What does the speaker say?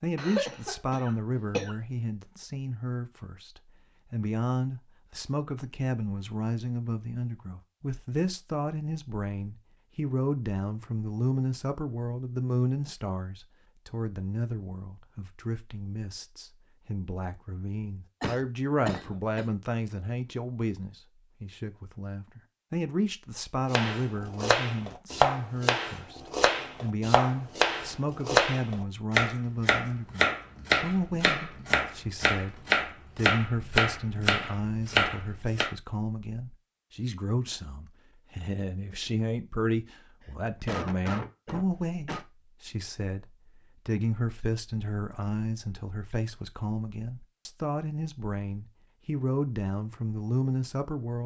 They had reached the spot on the river where he had seen her first, and beyond, the smoke of the cabin was rising above the undergrowth. With this thought in his brain he rode down from the luminous upper world of the moon and stars toward the nether world of drifting mists and black ravines. "Served you right for blabbing things that ain't your business," he shook with laughter. They had reached the spot on the river where he had seen her first, and beyond, the smoke of the cabin was rising above the undergrowth. "Go away," she said, digging her fist into her eyes until her face was calm again. "She's growed some, and if she ain't pretty, well, that tells a man." "Go away," she said, digging her fist into her eyes until her face was calm again. This thought in his brain, he rode down from the luminous upper world